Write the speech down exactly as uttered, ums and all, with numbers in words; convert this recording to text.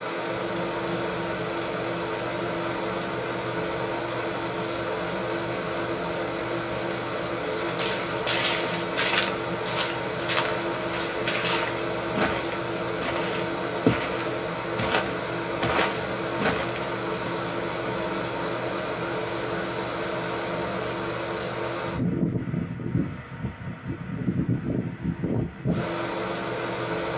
(no speech)